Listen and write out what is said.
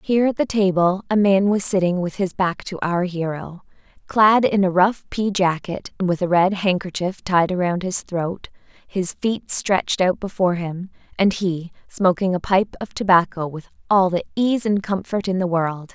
Here at the table, a man was sitting with his back to our hero. Clad in a rough pea jacket and with a red handkerchief tied around his throat, his feet stretched out before him, and he, smoking a pipe of tobacco with all the ease and comfort in the world.